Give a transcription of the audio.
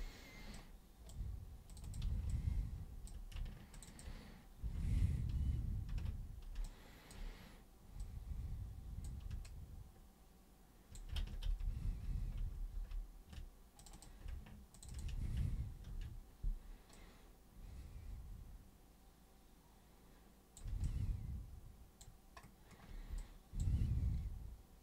(no speech)